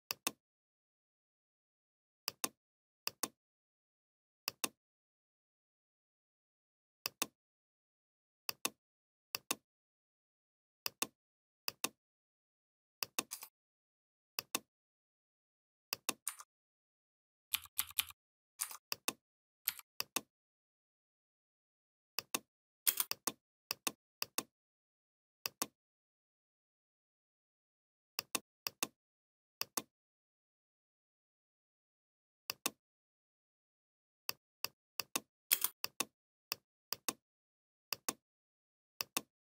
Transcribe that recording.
(no speech)